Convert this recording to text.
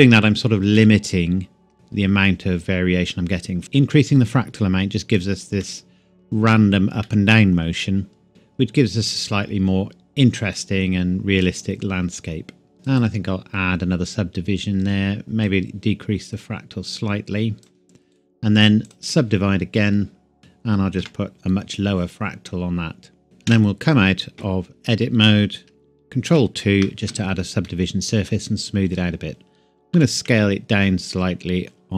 Doing that, I'm sort of limiting the amount of variation I'm getting. Increasing the fractal amount just gives us this random up and down motion, which gives us a slightly more interesting and realistic landscape. And I think I'll add another subdivision there, maybe decrease the fractal slightly, and then subdivide again, and I'll just put a much lower fractal on that. And then we'll come out of edit mode, Control 2, just to add a subdivision surface and smooth it out a bit. I'm going to scale it down slightly